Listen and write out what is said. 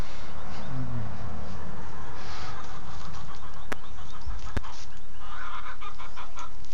(no speech)